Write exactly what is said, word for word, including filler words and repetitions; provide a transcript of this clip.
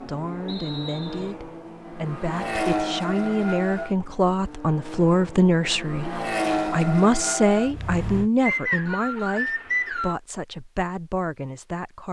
darned and mended, and backed its shiny American cloth on the floor of the nursery. I must say I've never in my life bought such a bad bargain as that carpet.